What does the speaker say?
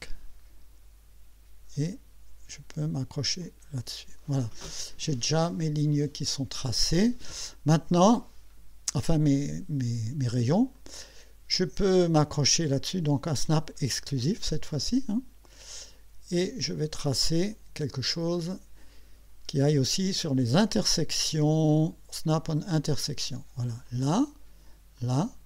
et je peux m'accrocher là-dessus. Voilà, j'ai déjà mes lignes qui sont tracées. Maintenant, enfin mes rayons, je peux m'accrocher là-dessus, donc un snap exclusif cette fois-ci, hein, et je vais tracer quelque chose qui aille aussi sur les intersections, snap on intersection. Voilà, là,